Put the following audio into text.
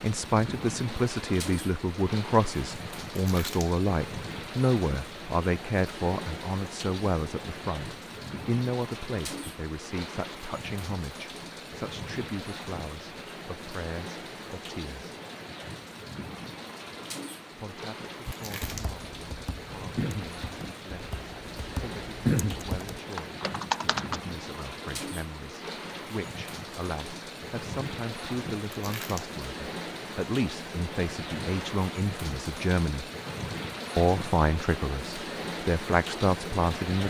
In spite of the simplicity of these little wooden crosses, almost all alike, nowhere are they cared for and honoured so well as at the front. In no other place did they receive such touching homage, such tribute of flowers, of prayers, of tears. On tablets of bronze and marble, well assured the goodness of our French memories, which, alas, have sometimes proved a little untrustworthy, at least in face of the age-long infamies of Germany, or fine tricolors, their flagstaffs planted in the